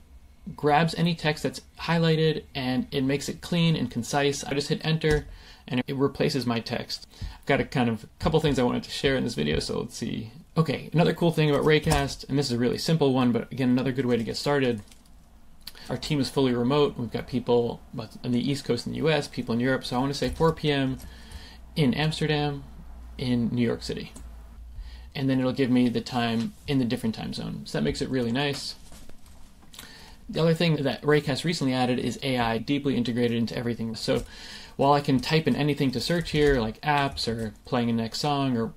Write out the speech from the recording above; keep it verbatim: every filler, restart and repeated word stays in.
grabs any text that's highlighted and it makes it clean and concise. I just hit enter and it replaces my text. I've got a kind of couple things I wanted to share in this video, so let's see. Okay, another cool thing about Raycast, and this is a really simple one, but again, another good way to get started. Our team is fully remote. We've got people on the East Coast in the U S, people in Europe, so I want to say four P M in Amsterdam, in New York City. And then it'll give me the time in the different time zone. So that makes it really nice. The other thing that Raycast recently added is A I, deeply integrated into everything. So while I can type in anything to search here, like apps or playing a next song or